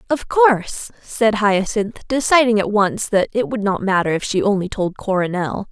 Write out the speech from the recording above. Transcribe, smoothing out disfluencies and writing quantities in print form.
"Of course," said Hyacinth, deciding at once that it would not matter if she only told Coronel.